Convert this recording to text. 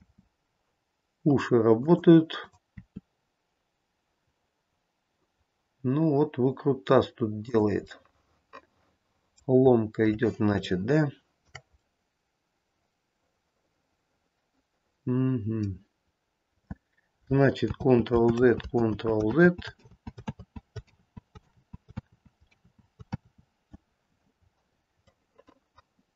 Уши работают. Ну вот выкрутас тут делает. Ломка идет, значит, да? Угу. Значит, Ctrl-Z, Ctrl-Z.